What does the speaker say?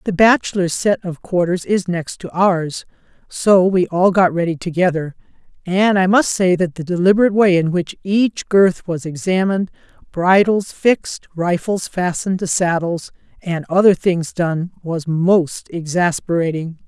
The bachelor's set of quarters is next to ours, so we all got ready together, and I must say that the deliberate way in which each girth was examined, bridles fixed, rifles fastened to saddles, and other things done was most exasperating.